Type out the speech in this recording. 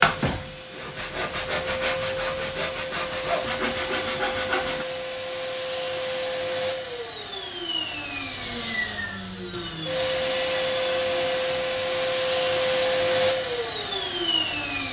(no speech)